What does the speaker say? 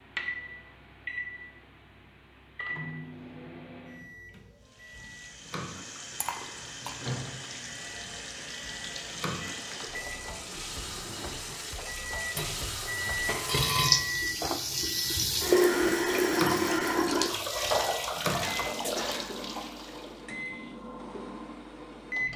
(no speech)